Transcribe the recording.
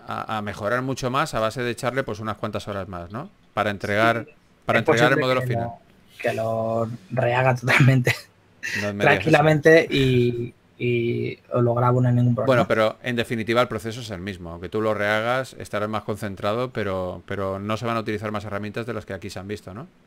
a mejorar mucho más a base de echarle pues unas cuantas horas más, ¿no? Para entregar, el modelo final. Que lo rehaga totalmente tranquilamente y lo grabo, no hay ningún problema. Bueno, pero en definitiva el proceso es el mismo. Aunque tú lo rehagas, estarás más concentrado, pero no se van a utilizar más herramientas de las que aquí se han visto, ¿no?